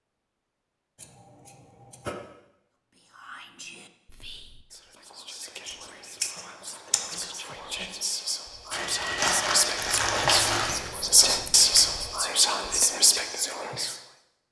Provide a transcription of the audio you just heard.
Respect